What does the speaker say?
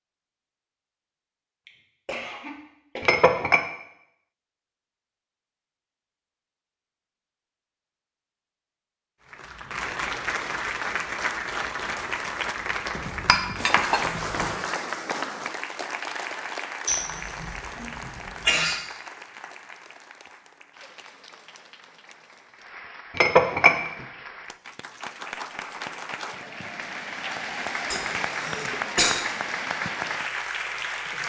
(no speech)